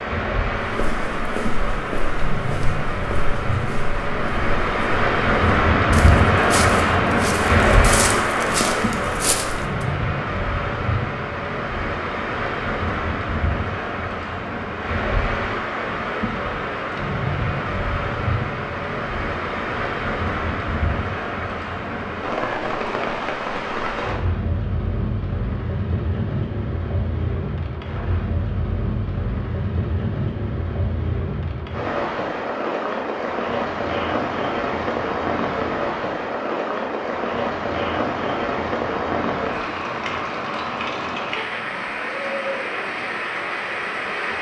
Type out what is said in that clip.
(no speech)